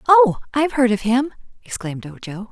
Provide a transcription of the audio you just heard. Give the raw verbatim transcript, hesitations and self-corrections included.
"Oh, I've heard of him!" exclaimed Dojo.